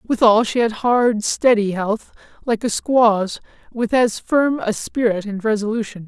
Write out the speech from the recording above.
Withal she had hard, steady health, like a squaw's, with as firm a spirit and resolution.